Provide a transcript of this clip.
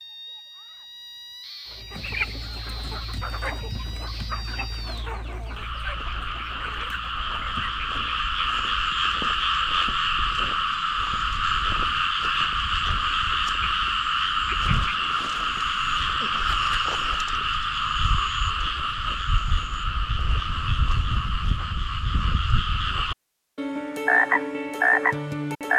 (no speech)